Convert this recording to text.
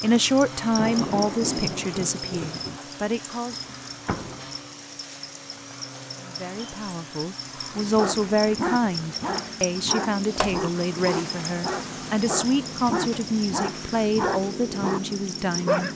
In a short time, all this picture disappeared, but it caused... Very powerful, was also very kind. She found a table laid ready for her, and a sweet concert of music played all the time she was dining.